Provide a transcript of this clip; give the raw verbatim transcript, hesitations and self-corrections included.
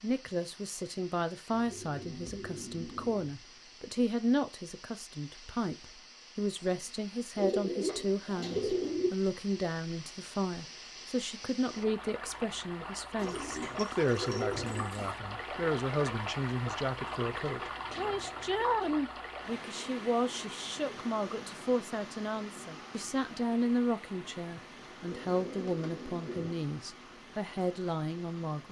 Nicholas was sitting by the fireside in his accustomed corner, but he had not his accustomed pipe. He was resting his head on his two hands and looking down into the fire, so she could not read the expression on his face. "Look there," said Maximilian, laughing. "There is her husband changing his jacket for a coat." "Where's John?" Weak as she was, she shook Margaret to force out an answer. She sat down in the rocking chair and held the woman upon her knees, her head lying on Margaret's